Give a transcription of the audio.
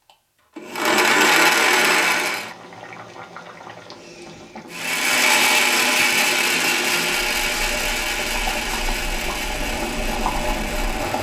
(no speech)